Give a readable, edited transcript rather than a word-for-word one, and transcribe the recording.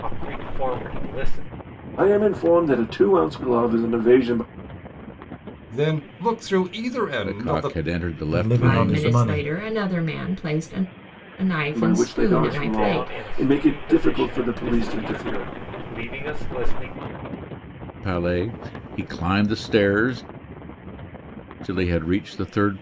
Read forward and listen. I am informed that a 2-ounce glove is an invasion. Then look through either end. Cock had entered the left. 5 minutes later, another man placed a knife and spoon in my plate. And make it difficult for the police to interfere. Leaving us listening. Palais. He climbed the stairs till he had reached the 3rd